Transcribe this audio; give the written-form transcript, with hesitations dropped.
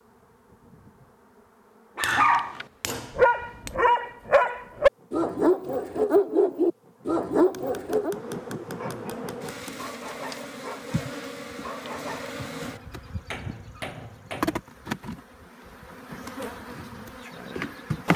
(no speech)